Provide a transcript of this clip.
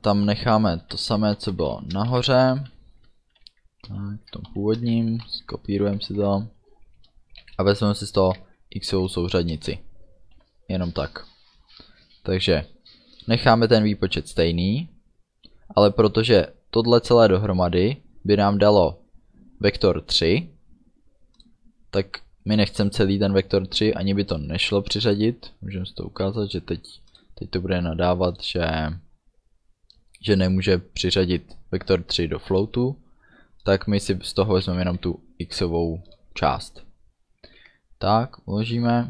tam necháme to samé, co bylo nahoře. Tak, v tom původním, skopírujeme si to. A vezmeme si z toho xovou souřadnici. Jenom tak. Takže necháme ten výpočet stejný. Ale protože tohle celé dohromady by nám dalo vektor 3, tak my nechceme celý ten vektor 3, ani by to nešlo přiřadit. Můžeme si to ukázat, že teď to bude nadávat, že nemůže přiřadit vektor 3 do floatu. Tak my si z toho vezmeme jenom tu xovou část. Tak, uložíme.